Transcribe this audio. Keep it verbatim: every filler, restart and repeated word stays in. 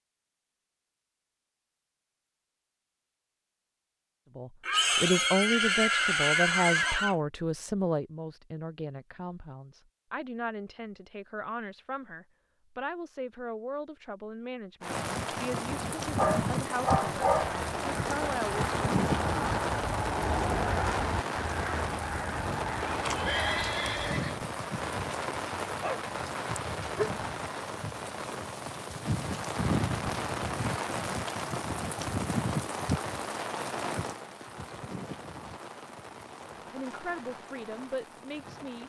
It is only the vegetable that has power to assimilate most inorganic compounds. I do not intend to take her honors from her, but I will save her a world of trouble in management. She is useful to her as a housekeeper. Miss Carlyle wishes incredible freedom, but makes me